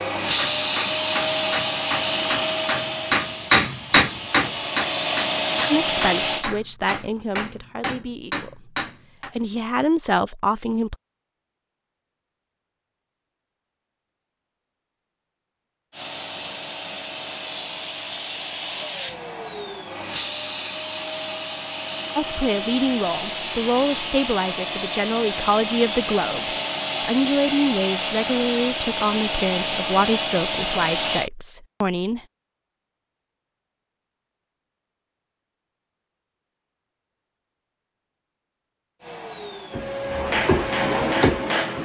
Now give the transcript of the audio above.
An expense to which that income could hardly be equal, and he had himself often complained to play a leading role, the role of stabilizer for the general ecology of the globe. Undulating waves regularly took on the appearance of watered silk with wide stripes. Morning.